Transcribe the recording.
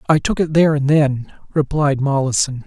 "I took it there and then," replied Mollison.